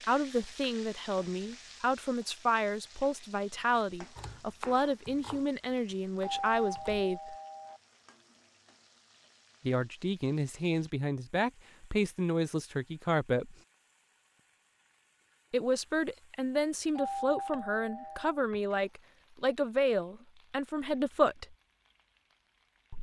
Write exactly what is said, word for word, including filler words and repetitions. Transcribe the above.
Out of the thing that held me, out from its fires pulsed vitality, a flood of inhuman energy in which I was bathed. The Archdeacon, his hands behind his back, paced the noiseless turkey carpet. It whispered, and then seemed to float from her and cover me like, like a veil, and from head to foot.